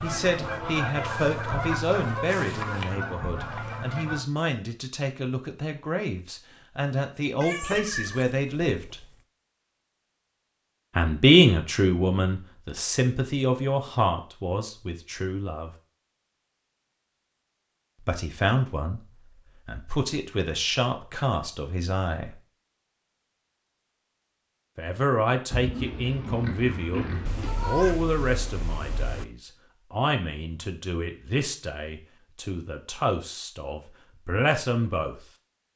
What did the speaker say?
He said he had folk of his own buried in the neighbourhood, and he was minded to take a look at their graves, and at the old places where they'd lived. And being a true woman, the sympathy of your heart was with true love. But he found one, and put it with a sharp cast of his eye. If ever I take it in convivial all the rest of my days, I mean to do it this day to the toast of Bless 'em both.